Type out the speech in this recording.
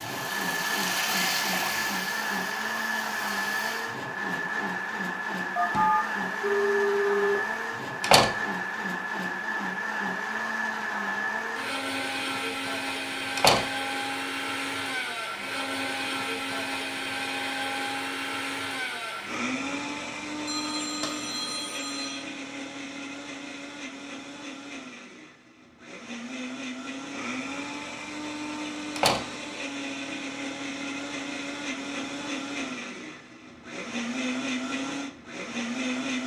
(no speech)